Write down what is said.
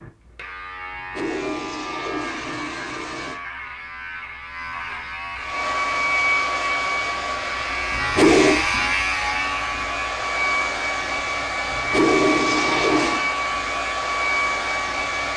(no speech)